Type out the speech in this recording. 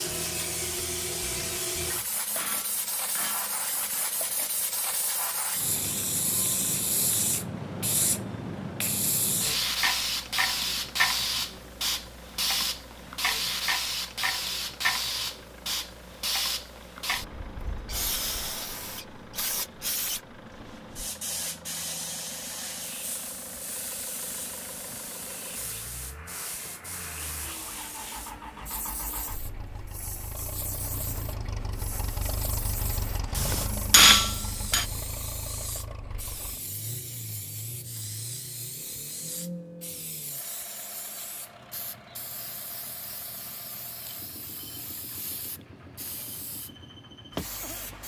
(no speech)